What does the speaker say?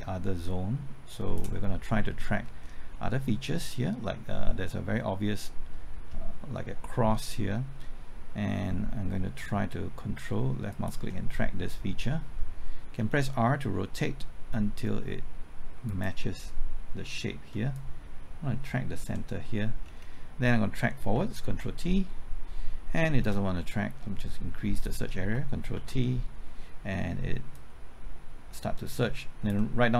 other zone. So we're going to try to track other features here, like there's a very obvious like a cross here, and I'm going to try to control left mouse click and track this feature. You can press R to rotate until it matches the shape here. I'm going to track the center here, then I'm going to track forwards, Control T, and it doesn't want to track. I'm just increase the search area, Control T, and it start to search, and then right now